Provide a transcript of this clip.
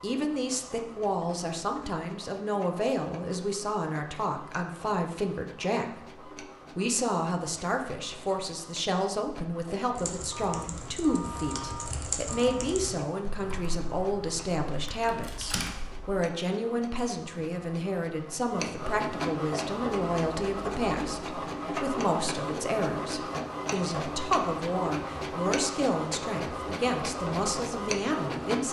Even these thick walls are sometimes of no avail, as we saw in our talk on Five-Fingered Jack. We saw how the starfish forces the shells open with the help of its strong tube feet. It may be so in countries of old established habits, where a genuine peasantry have inherited some of the practical wisdom and loyalty of the past, with most of its errors. It is a tug of war, your skill and strength against the muscles of the animal inside.